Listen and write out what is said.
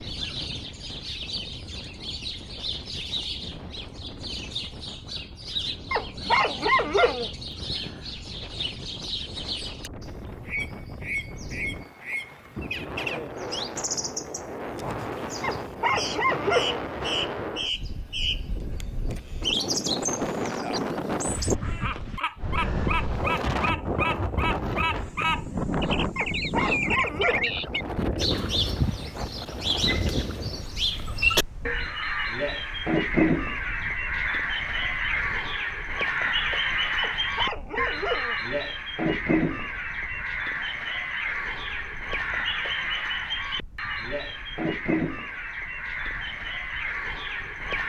Yeah.